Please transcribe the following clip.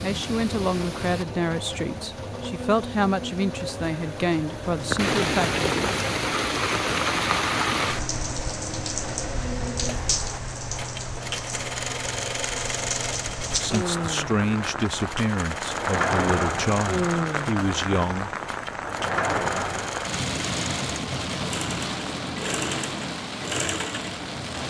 As she went along the crowded narrow streets, she felt how much of interest they had gained by the simple fact since the strange disappearance of the little child. He was young,